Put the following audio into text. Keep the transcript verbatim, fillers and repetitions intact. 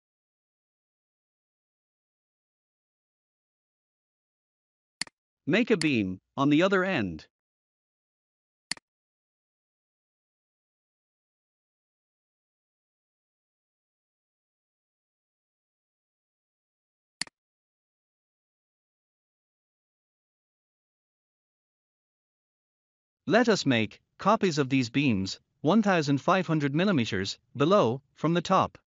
Make a beam on the other end. Let us make copies of these beams, one thousand five hundred millimeters, below, from the top.